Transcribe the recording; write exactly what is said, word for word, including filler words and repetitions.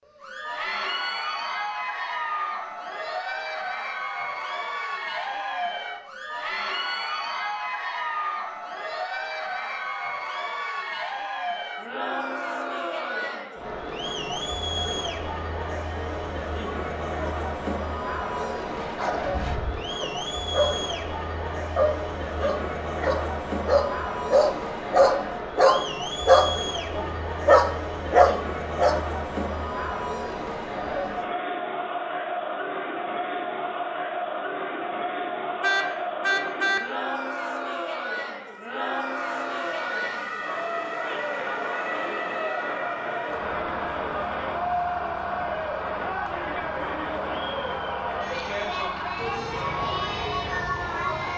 (no speech)